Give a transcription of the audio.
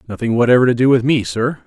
Nothing whatever to do with me, sir.